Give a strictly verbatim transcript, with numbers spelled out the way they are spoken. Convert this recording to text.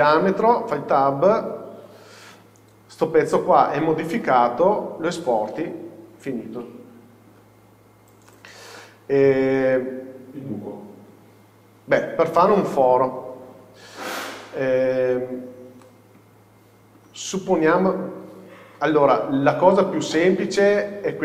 diametro, fai tab, sto pezzo qua è modificato, lo esporti, finito. E... Beh, per fare un foro, eh, supponiamo, allora la cosa più semplice è